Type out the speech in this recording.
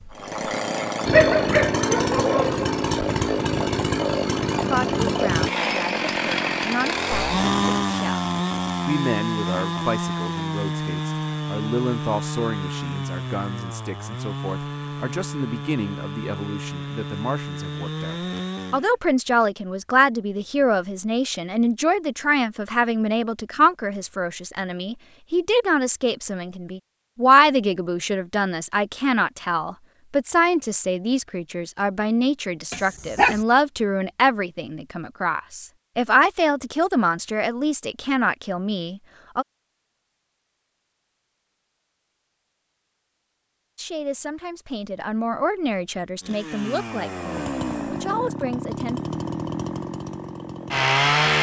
Crossing ground that occurs non-stop show. We men, with our bicycles and road skates, our Lilienthal soaring machines, our guns and sticks and so forth, are just in the beginning of the evolution that the Martians have worked out. Although Prince Jollykin was glad to be the hero of his nation and enjoyed the triumph of having been able to conquer his ferocious enemy, he did not escape some inconvenience. Why the Gigaboo should have done this, I cannot tell. But scientists say these creatures are by nature destructive and love to ruin everything they come across. If I fail to kill the monster, at least it cannot kill me. Shade is sometimes painted on more ordinary cheddars to make them look like gold, which always brings attention.